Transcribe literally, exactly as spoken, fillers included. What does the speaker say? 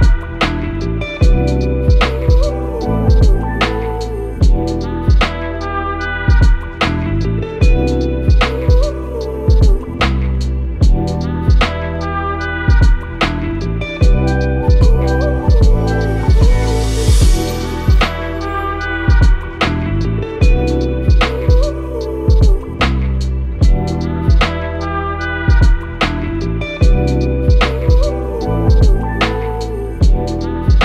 (no speech)